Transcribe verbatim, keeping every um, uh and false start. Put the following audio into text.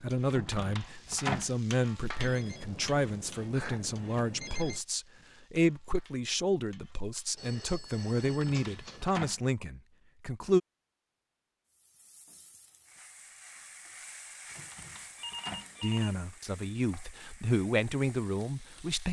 At another time, seeing some men preparing a contrivance for lifting some large posts, Abe quickly shouldered the posts and took them where they were needed. Thomas Lincoln concluded. Indiana of a youth who, entering the room, respected